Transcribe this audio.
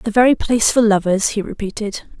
"The very place for lovers," he repeated.